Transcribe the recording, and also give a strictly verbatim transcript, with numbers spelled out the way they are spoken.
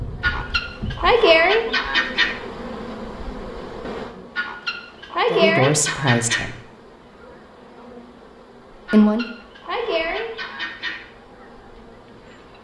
Hi, Gary. Hi, Gary. The door surprised him. In one. Hi, Gary.